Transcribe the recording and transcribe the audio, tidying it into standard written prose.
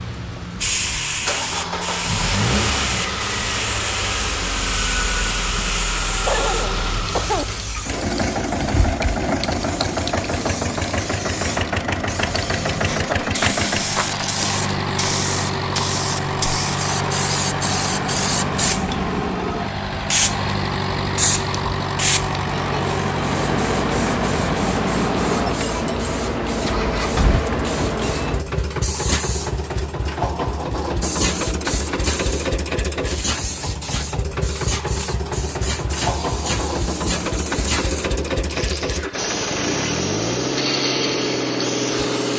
(no speech)